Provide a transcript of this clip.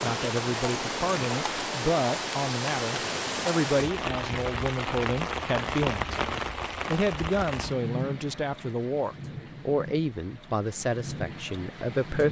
Not that everybody took part in it, but on the matter, everybody, as an old woman told him, had feelings. It had begun, so he learned, just after the war. Or even by the satisfaction of a perfect